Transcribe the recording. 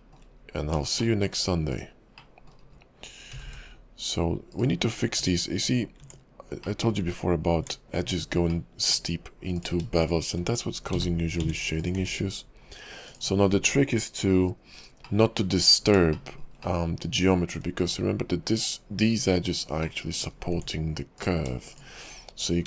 And I'll see you next Sunday. So, we need to fix these. You see, I told you before about edges going steep into bevels, and that's what's causing usually shading issues. So now the trick is to not to disturb the geometry, because remember that these edges are actually supporting the curve. So you